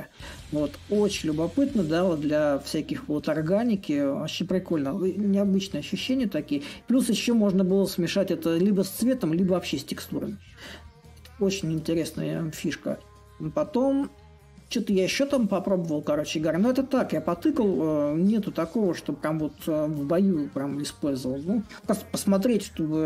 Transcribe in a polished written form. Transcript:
Вот, очень любопытно, да, вот для всяких вот органики, вообще прикольно, необычные ощущения такие. Плюс еще можно было смешать это либо с цветом, либо вообще с текстурами. Очень интересная фишка. Потом, что-то я еще там попробовал, короче говоря, это так, я потыкал, нету такого, что прям вот в бою прям использовал. Ну, просто посмотреть, чтобы